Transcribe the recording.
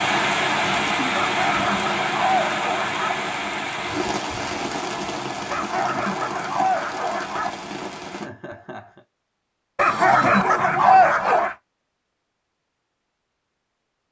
(no speech)